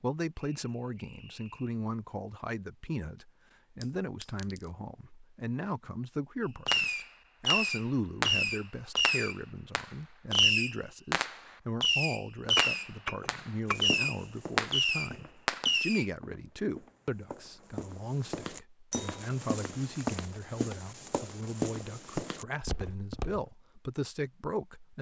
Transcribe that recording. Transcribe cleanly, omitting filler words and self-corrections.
Well, they played some more games, including one called Hide the Peanut, and then it was time to go home. And now comes the queer part. Alice and Lulu had their best hair ribbons on and their new dresses, and were all dressed up for the party nearly an hour before it was time. Jimmy got ready, too. The ducks got a long stick, and Grandfather Goosey Gander held it out for the little boy duck could grasp it in his bill, but the stick broke.